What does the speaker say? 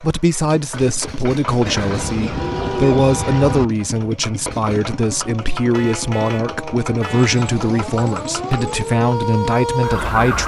But besides this political jealousy, there was another reason which inspired this imperious monarch with an aversion to the reformers, and to found an indictment of high treason